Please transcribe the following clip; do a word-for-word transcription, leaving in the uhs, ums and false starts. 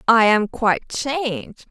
I am quite changed.